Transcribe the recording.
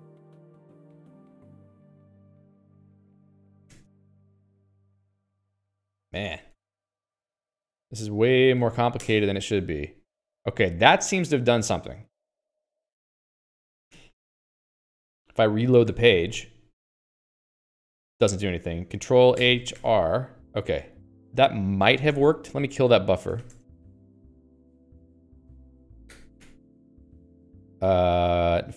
Man. This is way more complicated than it should be. Okay, that seems to have done something. If I reload the page, doesn't do anything. Control HR. Okay, that might have worked. Let me kill that buffer.